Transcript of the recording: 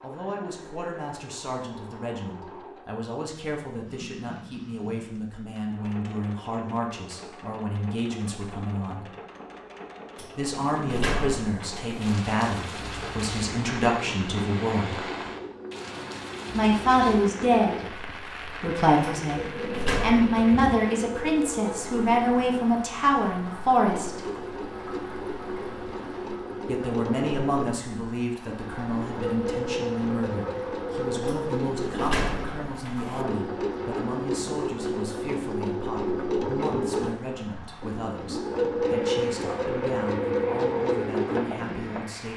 Although I was Quartermaster Sergeant of the regiment, I was always careful that this should not keep me away from the command when enduring hard marches or when engagements were coming on. This army of prisoners taken in battle was his introduction to the world. My father is dead, replied Jose, and my mother is a princess who ran away from a tower in the forest. Yet there were many among us who believed that the colonel had been intentionally murdered. He was one of the most competent colonels in the army, but among his soldiers he was fearfully unpopular. Months my regiment, with others, had chased up and down and all over that unhappy old state